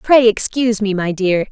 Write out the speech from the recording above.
Pray excuse me, my dear,